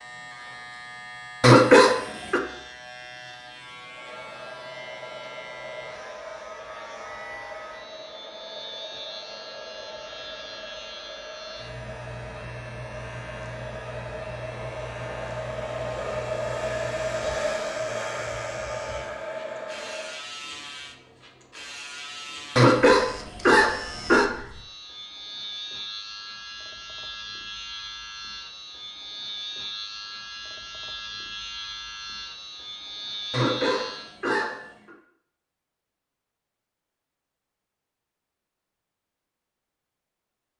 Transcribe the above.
(no speech)